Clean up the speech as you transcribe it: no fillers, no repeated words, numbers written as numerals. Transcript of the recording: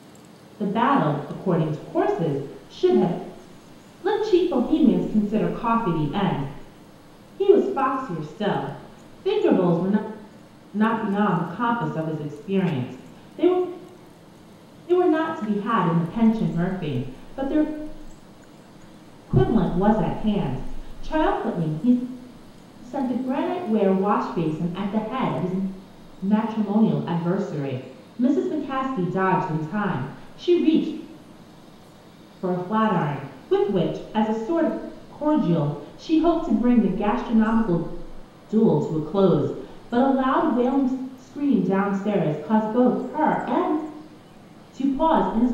The battle, according to courses, should have let Chief Bohemians consider coffee the end. He was foxier still. Finger bowls were not beyond the compass of his experience. They were not to be had in the pension Murphy, but their equivalent was at hand. Triumphantly, he sent a granite-ware wash basin at the head of his matrimonial adversary. Mrs. McCaskey dodged in time. She reached for a flat iron, with which, as a sort of cordial, she hoped to bring the gastronomical duel to a close, but a loud wailing scream downstairs caused both her and to pause in